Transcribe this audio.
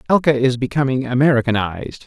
Elka is becoming Americanized.